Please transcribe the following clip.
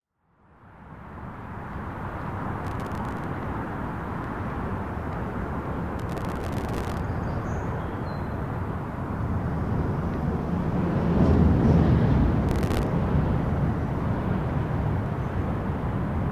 (no speech)